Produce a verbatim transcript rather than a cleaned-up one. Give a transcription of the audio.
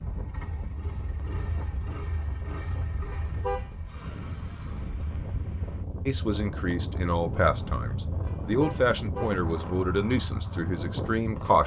Pace was increased in all pastimes. The old-fashioned pointer was voted a nuisance through his extreme caution